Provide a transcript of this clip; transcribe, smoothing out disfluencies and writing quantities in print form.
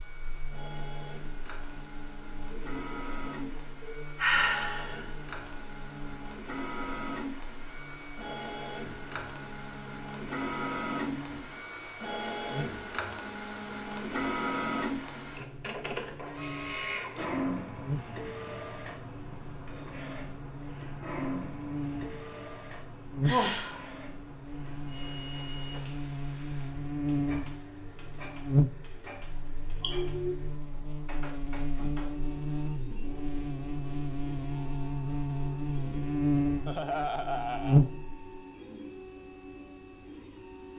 (no speech)